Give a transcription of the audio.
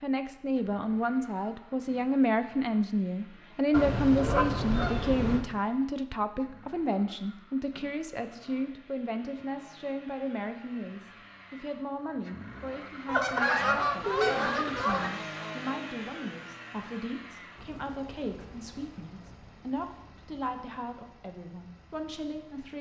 Her next neighbor on one side was a young American engineer, and in their conversation they came in time to the topic of invention, and the curious aptitude for inventiveness shown by the American race. If he had more money, or if he had the most perfect and ideal kingdom, he might do wonders. After these came other cakes and sweetmeats, enough to delight the heart of every one. 1 shilling and 3